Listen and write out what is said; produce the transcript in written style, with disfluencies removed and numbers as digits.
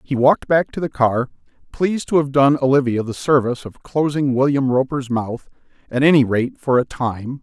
He walked back to the car, pleased to have done Olivia the service of closing William Roper's mouth, at any rate for a time,